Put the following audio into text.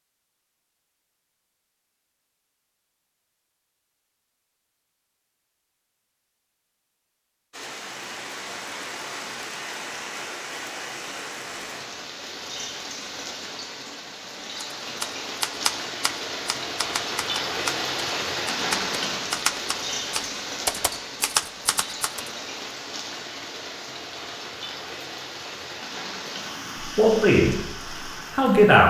What lead? I'll get out.